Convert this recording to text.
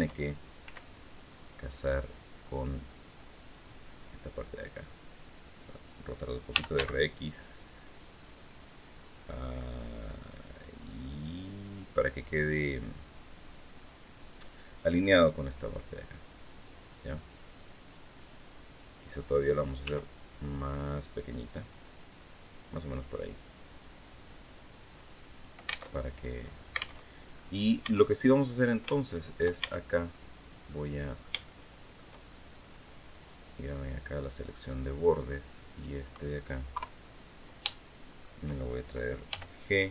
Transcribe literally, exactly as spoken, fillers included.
que casar con esta parte de acá. O sea, rotarlo un poquito de R X uh, y para que quede alineado con esta parte de acá. ¿Ya? Quizá todavía la vamos a hacer más pequeñita, más o menos por ahí, para que... Y lo que sí vamos a hacer entonces es acá voy a irme acá a la selección de bordes y este de acá me lo voy a traer G